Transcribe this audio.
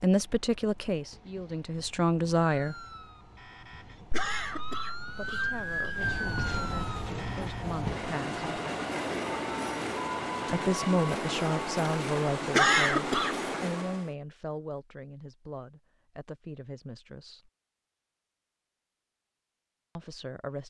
In this particular case, yielding to his strong desire. But the terror of the trees held after the first month had passed. At this moment the sharp sound of a rifle was heard, and a young man fell weltering in his blood at the feet of his mistress. The officer arrested